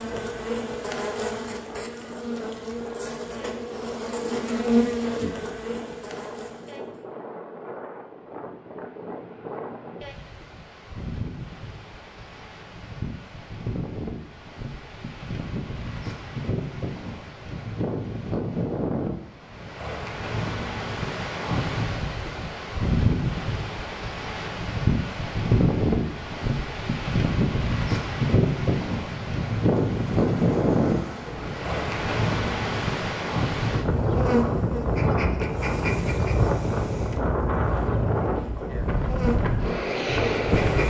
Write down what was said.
(no speech)